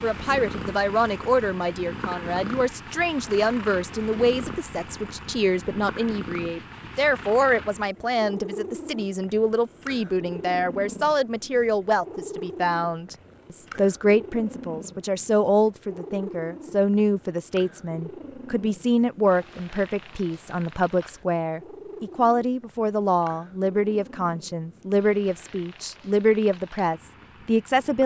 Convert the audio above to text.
For a pirate of the Byronic order, my dear Conrad, you are strangely unversed in the ways of the sex which cheers but not inebriate. Therefore, it was my plan to visit the cities and do a little freebooting there, where solid material wealth is to be found. Those great principles, which are so old for the thinker, so new for the statesman, could be seen at work in perfect peace on the public square. Equality before the law, liberty of conscience, liberty of speech, liberty of the press, the accessibility